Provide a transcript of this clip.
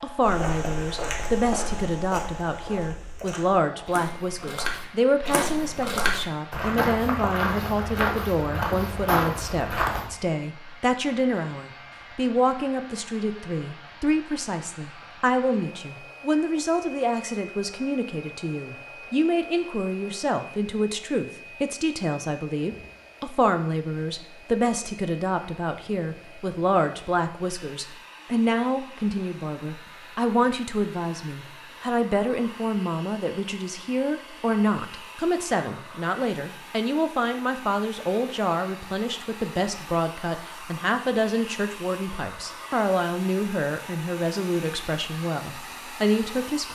A farm, I rose, the best he could adopt about here, with large black whiskers. They were passing the spectacle shop, and Madame Vine had halted at the door, 1 foot on its step. "Stay. That's your dinner hour. Be walking up the street at 3. 3 precisely. I will meet you." When the result of the accident was communicated to you, you made inquiry yourself into its truth, its details, I believe. A farm laborer's, the best he could adopt about here, with large black whiskers. "And now," continued Barbara, "I want you to advise me. Had I better inform Mamma that Richard is here or not? Come at 7, not later, and you will find my father's old jar replenished with the best broadcut and 6 churchwarden pipes." Carlyle knew her and her resolute expression well, and he took his